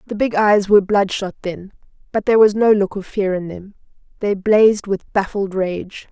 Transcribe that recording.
The big eyes were bloodshot then, but there was no look of fear in them. They blazed with baffled rage.